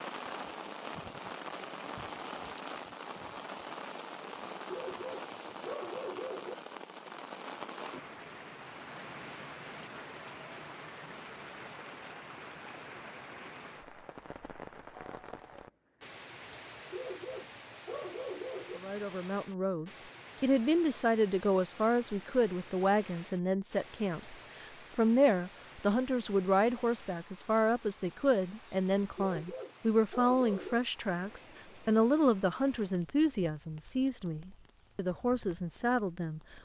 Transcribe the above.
Ride over mountain roads. It had been decided to go as far as we could with the wagons and then set camp. From there, the hunters would ride horseback as far up as they could and then climb. We were following fresh tracks, and a little of the hunter's enthusiasm seized me. The horses and saddled them.